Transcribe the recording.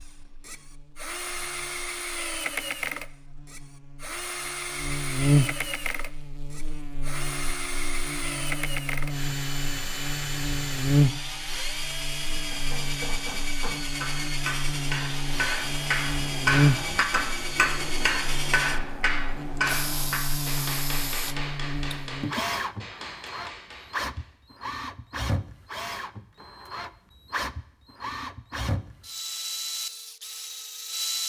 (no speech)